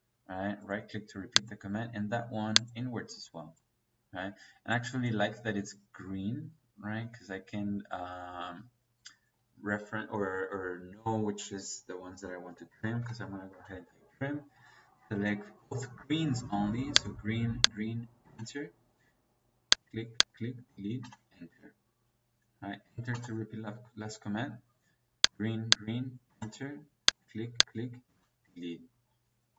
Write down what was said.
right click to repeat the command, and that one inwards as well, right? And actually like that it's green, right? Because I can reference or know which is the ones that I want to trim, because I'm going to go ahead and click trim, select both greens only, so green, enter, click, delete, enter, right? Enter to repeat last command, green, enter, click, delete.